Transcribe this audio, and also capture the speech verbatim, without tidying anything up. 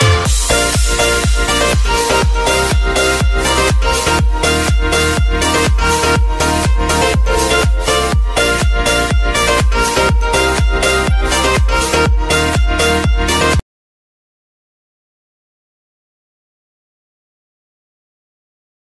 (no speech)